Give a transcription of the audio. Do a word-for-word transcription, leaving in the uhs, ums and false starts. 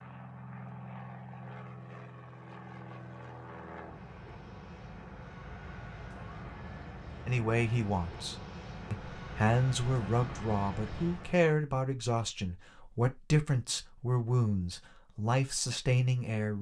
Any way he wants. Hands were rubbed raw, but who cared about exhaustion? What difference were wounds? Life-sustaining air